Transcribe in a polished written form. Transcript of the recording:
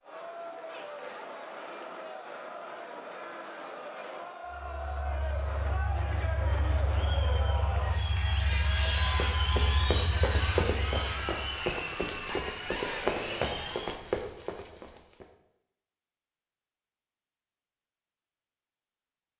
(no speech)